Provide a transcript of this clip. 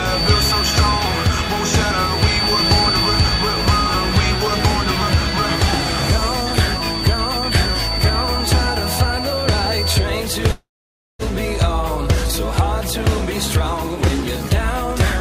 (no speech)